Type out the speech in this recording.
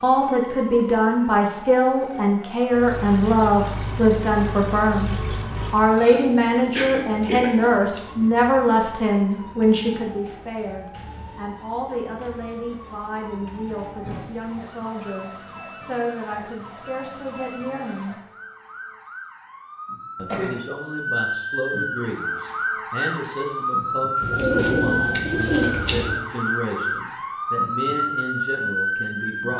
All that could be done by skill and care and love was done for Vern. Our lady manager and head nurse never left him when she could be spared, and all the other ladies vied in zeal for this young soldier, so that I could scarcely get near him. It is only by slow degrees and a system of cultural reform through successive generations that men in general can be brought